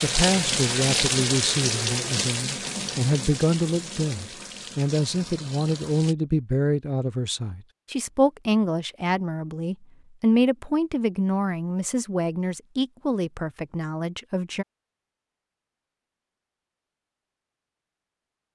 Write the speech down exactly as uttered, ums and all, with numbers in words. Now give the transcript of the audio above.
The past was rapidly receding, that was all, and had begun to look dead, and as if it wanted only to be buried out of her sight. She spoke English admirably, and made a point of ignoring Missus Wagner's equally perfect knowledge of German.